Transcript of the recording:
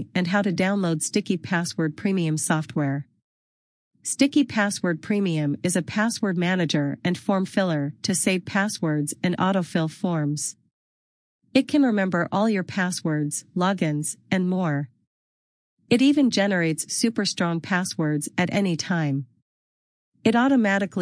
and how to download Sticky Password Premium software. Sticky Password Premium is a password manager and form filler to save passwords and autofill forms. It can remember all your passwords, logins, and more. It even generates super strong passwords at any time. It automatically